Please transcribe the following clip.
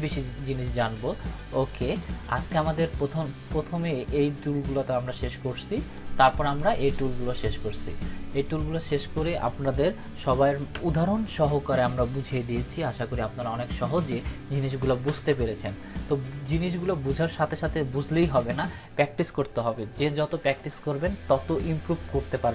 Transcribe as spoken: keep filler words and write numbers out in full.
বেশি জিনিস জানবো। ওকে, আজকে আমাদের প্রথম প্রথমে এই টুলগুলো তো আমরা শেষ করছি, তারপর আমরা এই টুলগুলো শেষ করছি। এই টুলগুলো শেষ করে আপনাদের সবার উদাহরণ সহকারে আমরা বুঝিয়ে দিয়েছি। আশা করি আপনারা অনেক সহজে জিনিসগুলো বুঝতে পেরেছেন। তো জিনিসগুলো বোঝার সাথে সাথে বুঝলেই হবে না, প্র্যাকটিস করতে হবে। যে যত প্র্যাকটিস করবেন তত ইমপ্রুভ করতে পারবেন।